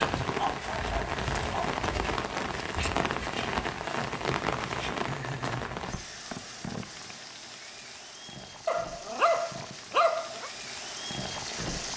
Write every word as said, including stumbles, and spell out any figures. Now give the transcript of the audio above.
(no speech)